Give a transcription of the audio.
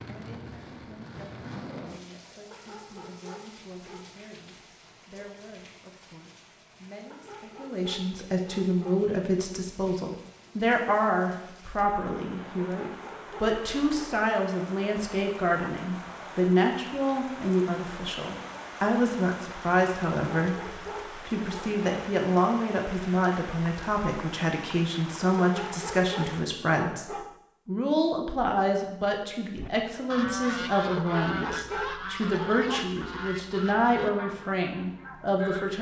And in times that probably first history emerged was uncertain, there were, of course, many speculations as to the mode of its disposal. There are, properly, he wrote, but two styles of landscape gardening, the natural and the artificial. I was not surprised, however, to perceive that he had long made up his mind upon a topic which had occasioned so much discussion to his friends. Rule applies but to the excellences of environment, to the virtues which deny or refrain, of the fraternal